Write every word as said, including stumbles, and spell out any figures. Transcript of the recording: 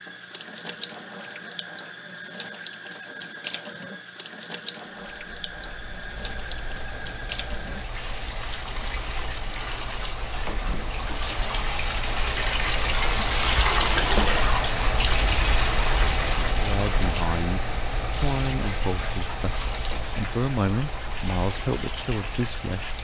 For a moment, Miles felt that Sir Disflesh